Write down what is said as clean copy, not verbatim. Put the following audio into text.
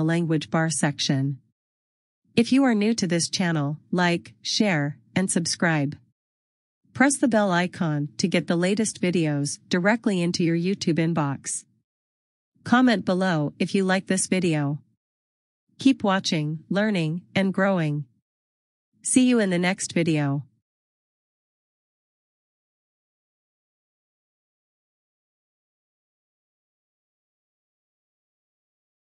language bar section. If you are new to this channel, like, share, and subscribe. Press the bell icon to get the latest videos directly into your YouTube inbox. Comment below if you like this video. Keep watching, learning, and growing. See you in the next video.